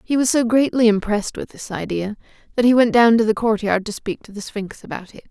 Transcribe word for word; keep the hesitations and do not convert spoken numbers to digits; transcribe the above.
He was so greatly impressed with this idea that he went down to the courtyard to speak to the Sphinx about it.